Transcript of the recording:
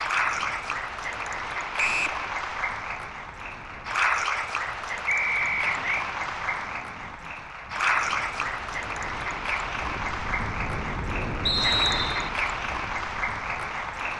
(no speech)